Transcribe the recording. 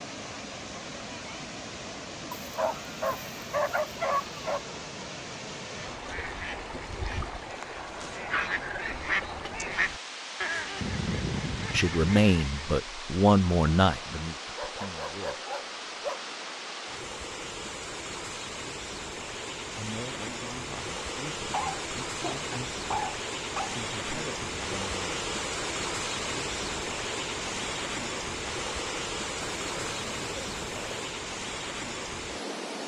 Should remain but one more night beneath the Capone Wood.